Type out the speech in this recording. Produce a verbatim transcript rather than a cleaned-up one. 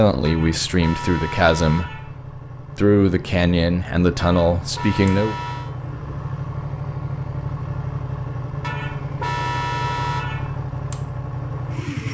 Silently we streamed through the chasm, through the canyon and the tunnel, speaking no